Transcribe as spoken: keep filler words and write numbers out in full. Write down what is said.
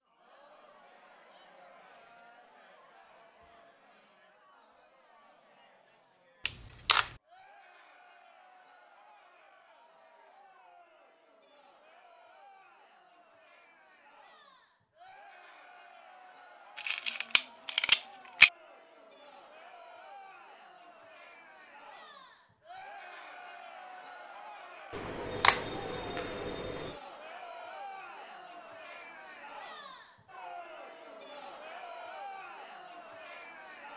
(no speech)